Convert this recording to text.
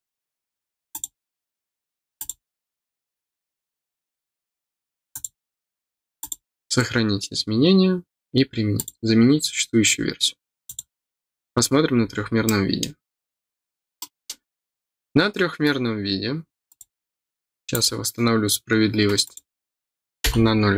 Сохранить изменения и применить. Заменить существующую версию. Посмотрим на трехмерном виде. На трехмерном виде, сейчас я восстановлю справедливость на 0.